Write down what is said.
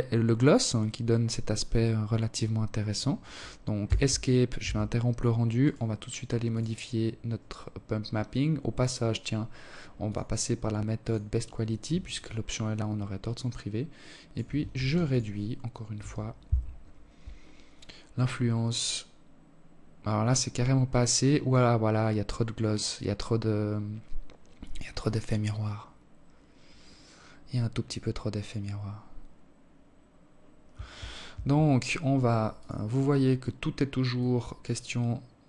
le gloss qui donne cet aspect relativement intéressant. Donc escape, je vais interrompre le rendu, on va tout de suite aller modifier notre pump mapping. Au passage, tiens, on va passer par la méthode best quality puisque l'option est là, on aurait tort de s'en priver. Et puis je réduis encore une fois l'influence. Alors là c'est carrément pas assez, voilà, il y a trop de gloss, il y a trop d'effets miroirs. Il y a un tout petit peu trop d'effets miroirs. Donc on va, vous voyez que tout est toujours question